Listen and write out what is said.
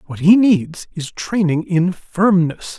What he needs is training in firmness.